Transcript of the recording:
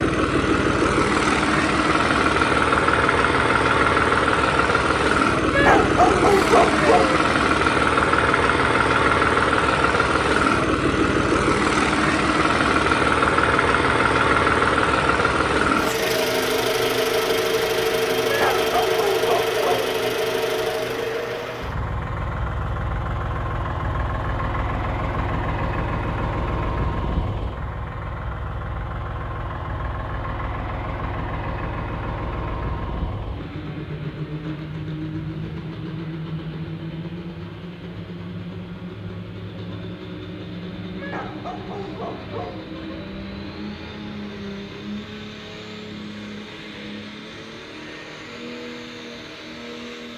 (no speech)